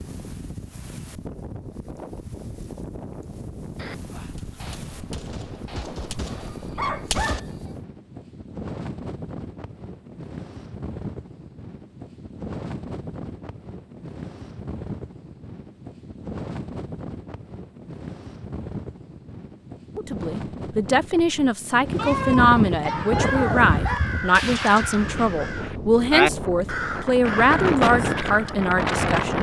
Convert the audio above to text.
Notably, the definition of psychical phenomena at which we arrive, not without some trouble, will henceforth play a rather large part in our discussion.